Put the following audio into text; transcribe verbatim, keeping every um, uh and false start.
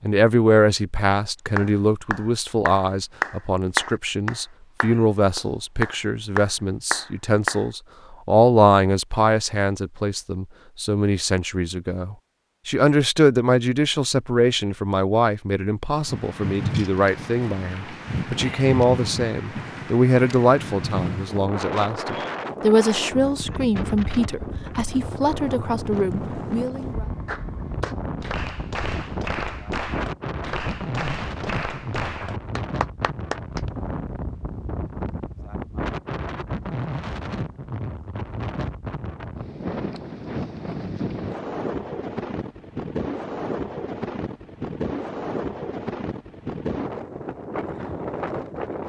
and everywhere as he passed, Kennedy looked with wistful eyes upon inscriptions, funeral vessels, pictures, vestments, utensils, all lying as pious hands had placed them so many centuries ago. She understood that my judicial separation from my wife made it impossible for me to do the right thing by her, but she came all the same, and we had a delightful time as long as it lasted. There was a shrill scream from Peter as he fluttered across the room, wheeling round.